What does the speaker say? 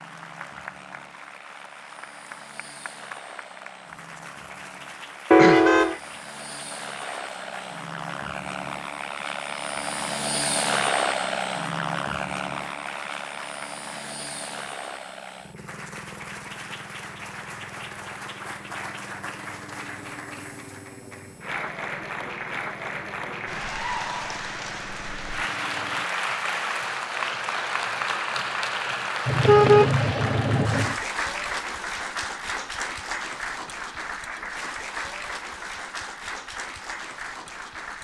(no speech)